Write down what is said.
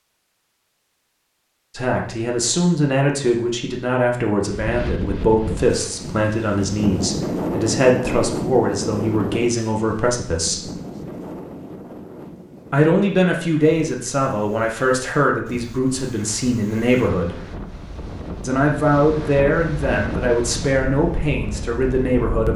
He had assumed an attitude which he did not afterwards abandon, with both fists planted on his knees, and his head thrust forward as though he were gazing over a precipice. I had only been a few days at Tsavo when I first heard that these brutes had been seen in the neighborhood, and I vowed there and then that I would spare no pains to rid the neighborhood of